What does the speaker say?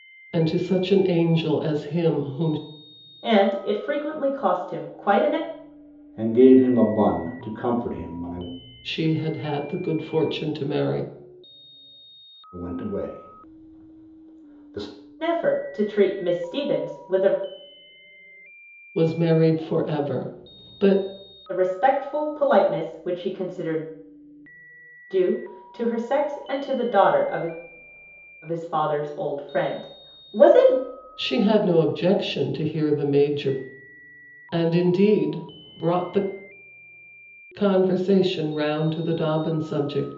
and to such an angel as him whom... And it frequently cost him quite and gave him a bun to comfort him when she had had the good fortune to marry. Went away. The effort to treat Miss Stevens with was married forever, but the respectful politeness which he considered due to her sex and to the daughter of his father's old friend. Was it? She had no objection to hear the Major, and indeed brought the conversation round to the Dobbin subject.